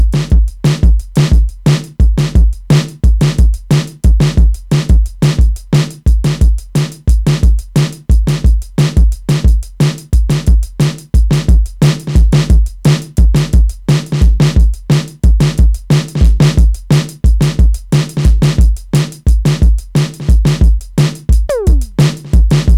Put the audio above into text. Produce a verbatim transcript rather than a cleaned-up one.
(no speech)